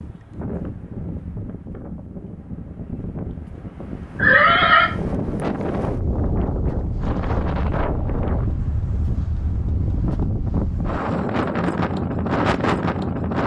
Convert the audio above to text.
(no speech)